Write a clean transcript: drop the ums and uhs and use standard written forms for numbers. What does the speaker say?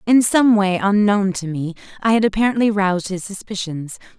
In some way unknown to me, I had apparently roused his suspicions,